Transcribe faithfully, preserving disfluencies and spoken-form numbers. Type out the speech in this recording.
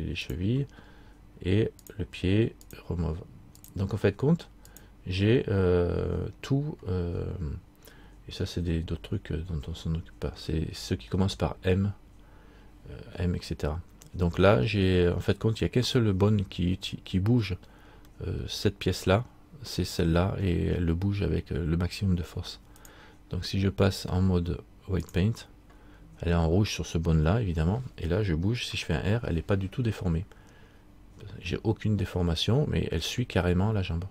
les chevilles et le pied remove. Donc en fait compte, j'ai euh, tout, euh, et ça c'est d'autres trucs dont on s'en occupe pas, c'est ceux qui commencent par M, euh, M, et cetera. Donc là, j'ai en fait compte, il n'y a qu'un seul bonne qui, qui bouge euh, cette pièce-là, c'est celle-là, et elle le bouge avec euh, le maximum de force. Donc si je passe en mode white paint, elle est en rouge sur ce bonne-là, évidemment, et là je bouge, si je fais un R, elle n'est pas du tout déformée. J'ai aucune déformation, mais elle suit carrément la jambe.